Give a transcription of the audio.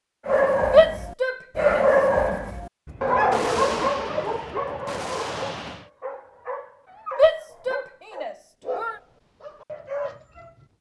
(no speech)